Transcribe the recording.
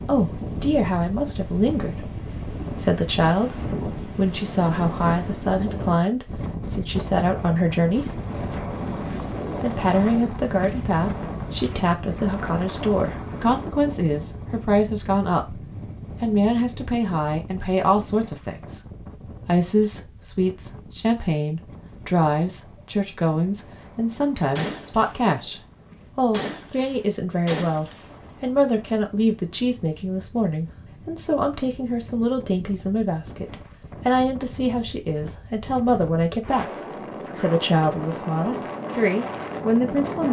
"Oh, dear, how I must have lingered!" said the child, when she saw how high the sun had climbed since she set out on her journey. Then pattering up the garden path, she tapped at the cottage door. The consequence is, her price has gone up, and man has to pay high and pay all sorts of things: ices, sweets, champagne, drives, church goings, and sometimes spot cash. "Oh, Granny isn't very well, and Mother cannot leave the cheese making this morning, and so I'm taking her some little dainties in my basket, and I am to see how she is, and tell Mother when I get back," said the child with a smile. 3. When the Prince and